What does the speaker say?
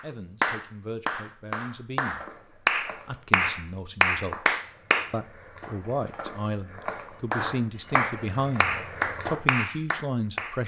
Evans taking Vergecoat bearing Sabine. Atkinson noting result. Black or white island could be seen distinctly behind, topping the huge lines of pressure